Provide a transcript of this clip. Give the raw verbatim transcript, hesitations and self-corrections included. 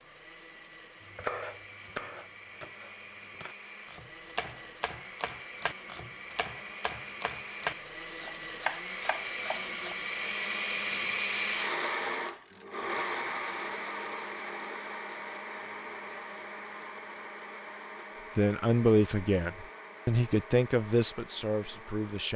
Then unbelief again. And he could think of this but sorrows to prove the